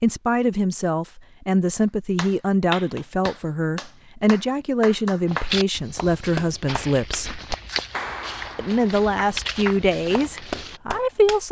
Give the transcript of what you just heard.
In spite of himself and the sympathy he undoubtedly felt for her, an ejaculation of impatience left her husband's lips. In the last few days, I feel